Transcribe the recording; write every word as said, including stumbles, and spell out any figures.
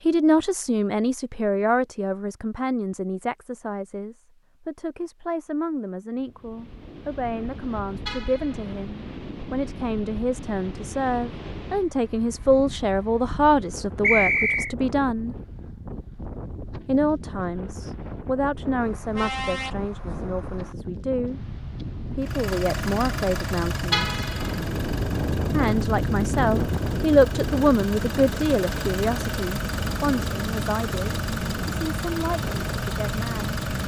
He did not assume any superiority over his companions in these exercises, but took his place among them as an equal, obeying the commands which were given to him when it came to his turn to serve, and taking his full share of all the hardest of the work which was to be done. In old times, without knowing so much of their strangeness and awfulness as we do, people were yet more afraid of mountains. And, like myself, he looked at the woman with a good deal of curiosity, wanting, as I did, to see some likeness of the dead man.